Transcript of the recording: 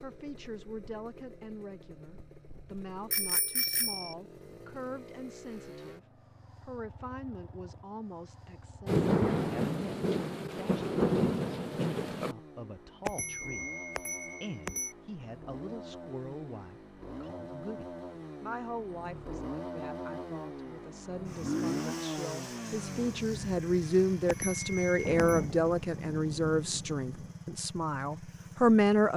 Her features were delicate and regular, the mouth not too small, curved and sensitive. Her refinement was almost excessive. Of a tall tree, and he had a little squirrel wife called Goody. My whole life was like that, I thought, with a sudden despondent chill. His features had resumed their customary air of delicate and reserved strength and smile. Her manner